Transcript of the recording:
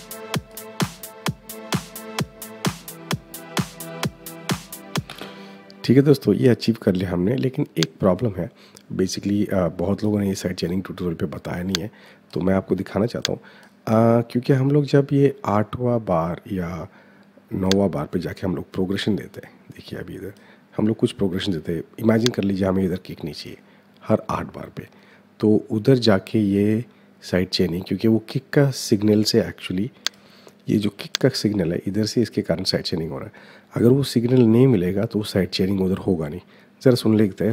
ठीक है दोस्तों, ये अचीव कर लिया हमने, लेकिन एक प्रॉब्लम है। बेसिकली बहुत लोगों ने ये साइड चेनिंग ट्यूटोरियल पे बताया नहीं है, तो मैं आपको दिखाना चाहता हूँ। क्योंकि हम लोग जब ये 8वां बार या 9वां बार पे जाके हम लोग प्रोग्रेशन देते हैं, देखिए अभी इधर हम लोग कुछ प्रोग्रेशन देते हैं। इमेजिन कर लीजिए हमें इधर किक नहीं चाहिए हर 8 बार पे, तो उधर जाके ये साइड चेनिंग, क्योंकि वो किक का सिग्नल से एक्चुअली ये जो किक का सिग्नल है इधर से, इसके कारण साइड चेनिंग हो रहा है। अगर वो सिग्नल नहीं मिलेगा तो साइड चेनिंग उधर होगा नहीं। ज़रा सुन लेते हैं।